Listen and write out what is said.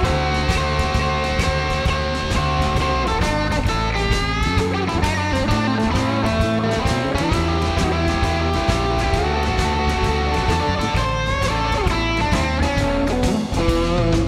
(no speech)